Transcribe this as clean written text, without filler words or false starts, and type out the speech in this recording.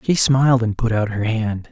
He smiled and put out her hand.